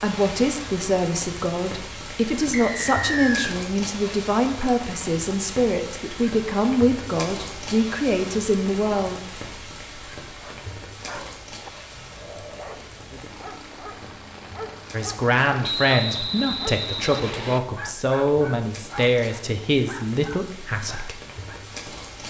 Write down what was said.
And what is the service of God, if it is not such an entering into the divine purposes and spirit that we become with God recreators in the world? His grand friend would not take the trouble to walk up so many stairs to his little attic.